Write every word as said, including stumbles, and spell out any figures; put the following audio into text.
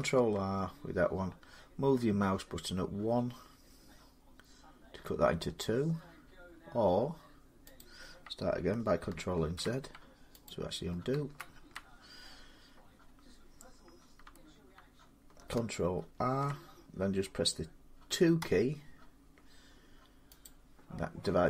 Control R with that one. Move your mouse button up one to cut that into two, or start again by controlling Z to actually undo. Control R, then just press the two key. That divides